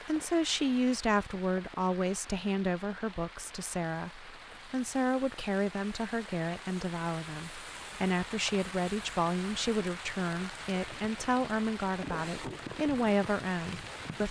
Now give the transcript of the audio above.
And so she used afterward always to hand over her books to Sarah, and Sarah would carry them to her garret and devour them. And after she had read each volume, she would return it and tell Ermengarde about it in a way of her own, with